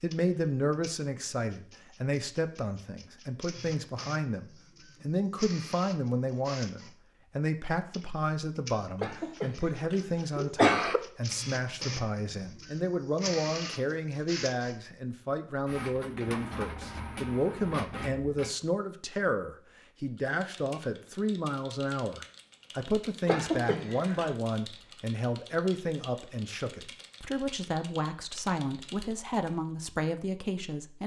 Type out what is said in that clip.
It made them nervous and excited, and they stepped on things and put things behind them, and then couldn't find them when they wanted them. And they packed the pies at the bottom and put heavy things on top and smashed the pies in. And they would run along carrying heavy bags and fight round the door to get in first. It woke him up, and with a snort of terror, he dashed off at 3 miles an hour. I put the things back one by one and held everything up and shook it. Privilege then waxed silent, with his head among the spray of the acacias,